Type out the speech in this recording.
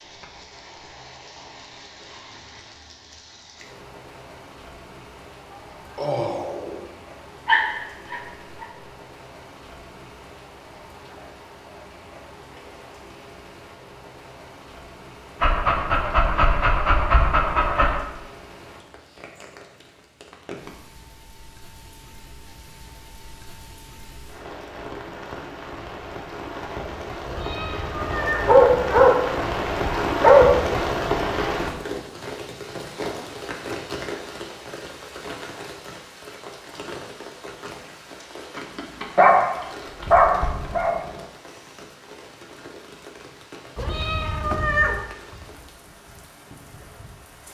(no speech)